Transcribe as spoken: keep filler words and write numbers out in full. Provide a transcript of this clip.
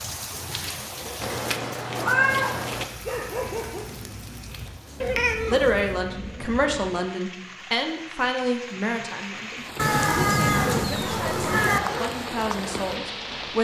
Literary London, commercial London, and finally maritime London. twenty thousand souls.